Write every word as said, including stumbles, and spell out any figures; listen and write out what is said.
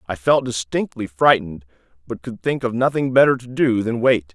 I felt distinctly frightened, but could think of nothing better to do than wait.